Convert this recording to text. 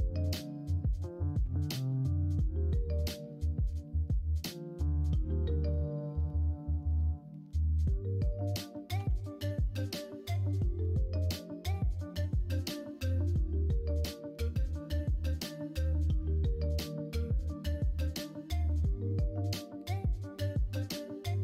(no speech)